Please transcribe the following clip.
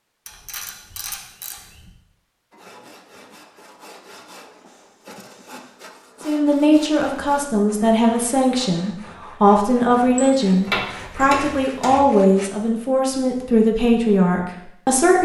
In the nature of customs that have a sanction, often of religion, practically always of enforcement through the patriarch. A certain